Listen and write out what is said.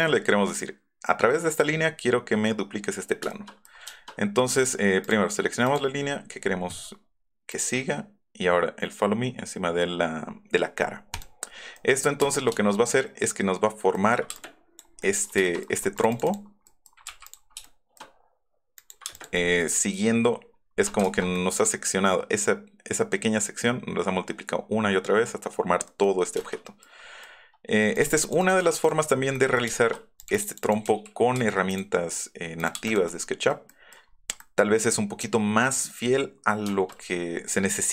Le queremos decir, a través de esta línea quiero que me dupliques este plano. Entonces, primero seleccionamos la línea que queremos que siga y ahora el follow me encima de la cara. Esto entonces lo que nos va a hacer es que nos va a formar este trompo. Siguiendo, es como que nos ha seccionado esa pequeña sección, nos ha multiplicado una y otra vez hasta formar todo este objeto. Esta es una de las formas también de realizar este trompo con herramientas nativas de SketchUp. Tal vez es un poquito más fiel a lo que se necesita